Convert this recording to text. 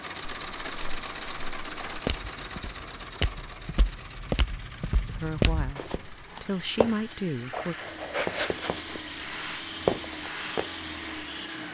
For a while, till she might do for